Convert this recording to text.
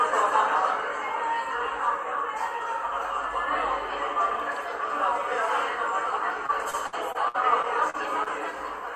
(no speech)